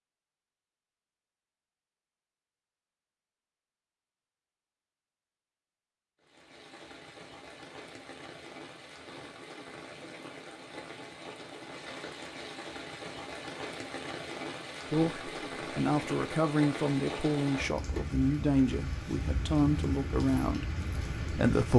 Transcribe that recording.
And after recovering from the appalling shock of new danger, we had time to look around. And the thought